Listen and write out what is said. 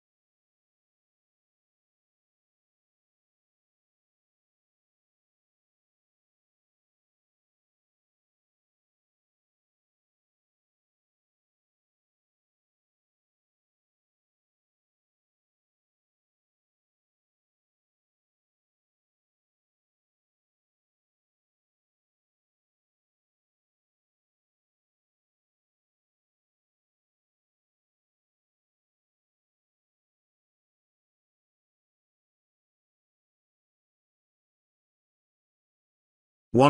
(no speech)